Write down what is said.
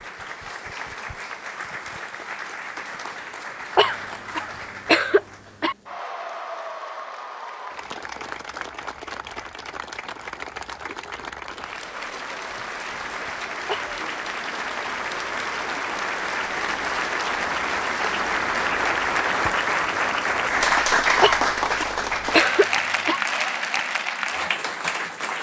(no speech)